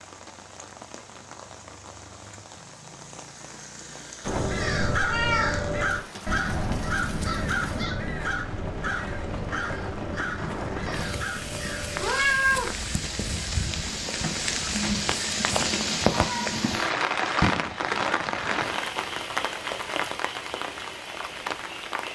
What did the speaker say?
(no speech)